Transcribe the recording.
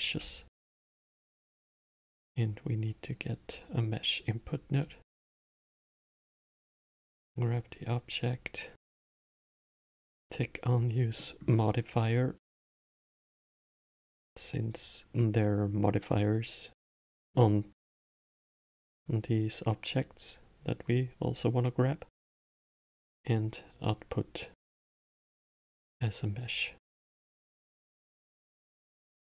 meshes. And we need to get a mesh input node. Grab the object, tick on use modifier. Since there are modifiers on these objects that we also want to grab, and output as a mesh.